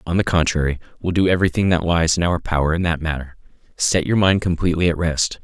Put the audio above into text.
On the contrary, we'll do everything that lies in our power in that matter. Set your mind completely at rest.